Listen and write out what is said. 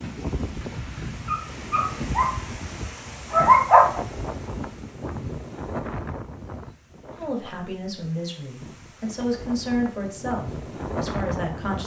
Full of happiness or misery, and so is concerned for itself, as far as that consciousness